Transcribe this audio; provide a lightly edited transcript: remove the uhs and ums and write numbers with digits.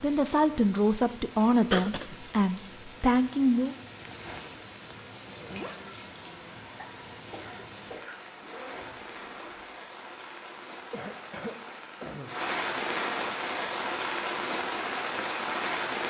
Then the Sultan rose up to honor them, and, thanking you,